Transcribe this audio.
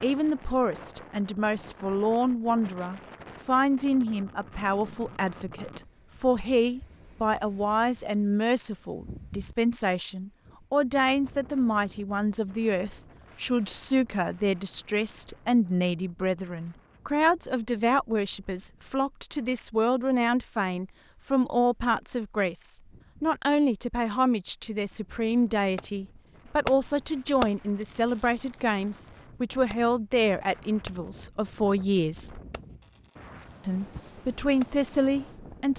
Even the poorest and most forlorn wanderer finds in him a powerful advocate, for he, by a wise and merciful dispensation, ordains that the mighty ones of the earth should succour their distressed and needy brethren. Crowds of devout worshippers flocked to this world-renowned fane from all parts of Greece, not only to pay homage to their supreme deity, but also to join in the celebrated games which were held there at intervals of 4 years. Between Thessaly and